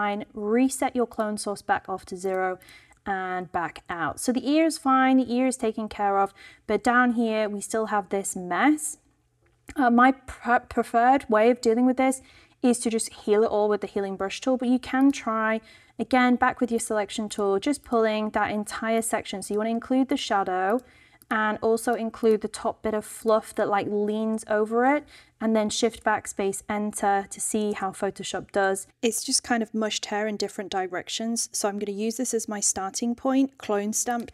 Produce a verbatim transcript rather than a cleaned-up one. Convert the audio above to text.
reset your clone source back off to zero and back out. So the ear is fine, the ear is taken care of, but down here we still have this mess. Uh, my pre preferred way of dealing with this is to just heal it all with the healing brush tool, but you can try, again, back with your selection tool, just pulling that entire section. So you want to include the shadow and also include the top bit of fluff that like leans over it, and then shift backspace enter to see how Photoshop does. It's just kind of mushed hair in different directions. So I'm going to use this as my starting point, clone stamp